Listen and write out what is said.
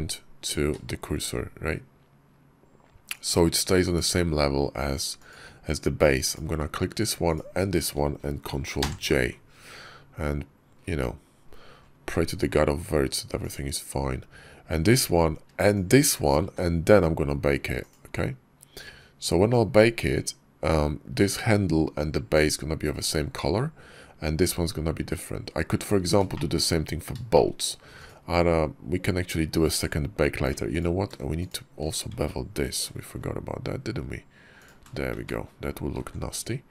to the cursor, right? So it stays on the same level as the base. I'm gonna click this one and Control J, and you know, pray to the God of verts that everything is fine. And this one, and then I'm gonna bake it. Okay, so when I'll bake it, this handle and the base gonna be of the same color, and this one's gonna be different. I could, for example, do the same thing for bolts. We can actually do a second bake later. You know what? We need to also bevel this. We forgot about that, didn't we? There we go. That will look nasty.